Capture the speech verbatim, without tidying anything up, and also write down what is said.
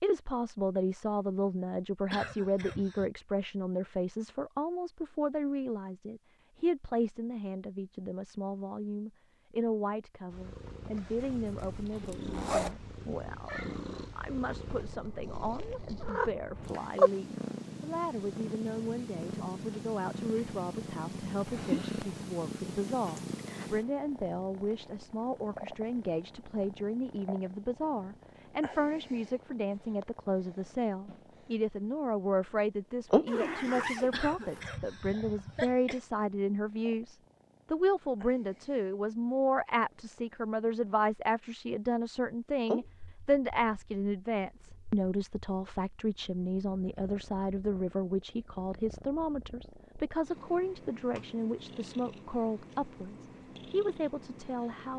It is possible that he saw the little nudge, or perhaps he read the eager expression on their faces, for almost before they realized it, he had placed in the hand of each of them a small volume in a white cover, and bidding them open their books, said, "Well, I must put something on. Bear fly leaf." The latter was even known one day to offer to go out to Ruth Roberts' house to help her finish a piece of work for the bazaar. Brenda and Belle wished a small orchestra engaged to play during the evening of the bazaar, and furnish music for dancing at the close of the sale. Edith and Nora were afraid that this would eat up too much of their profits, but Brenda was very decided in her views. The willful Brenda, too, was more apt to seek her mother's advice after she had done a certain thing than to ask it in advance. He noticed the tall factory chimneys on the other side of the river, which he called his thermometers, because according to the direction in which the smoke curled upwards, he was able to tell how